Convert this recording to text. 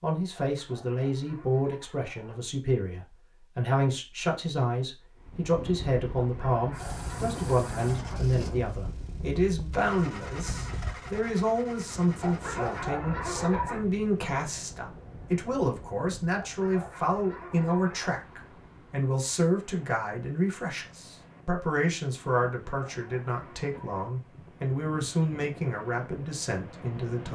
On his face was the lazy, bored expression of a superior, and having shut his eyes, he dropped his head upon the palm, first of one hand and then of the other. It is boundless. There is always something floating, something being cast up. It will, of course, naturally follow in our track, and will serve to guide and refresh us. Preparations for our departure did not take long, and we were soon making a rapid descent into the tunnel.